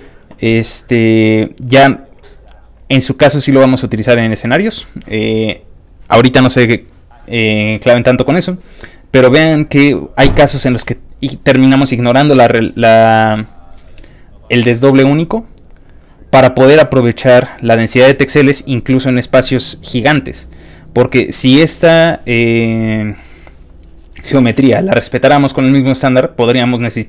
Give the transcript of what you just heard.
Ya en su caso sí lo vamos a utilizar en escenarios. Ahorita no se claven tanto con eso, pero vean que hay casos en los que terminamos ignorando el desdoble único para poder aprovechar la densidad de texeles incluso en espacios gigantes. Porque si esta geometría la respetáramos con el mismo estándar, podríamos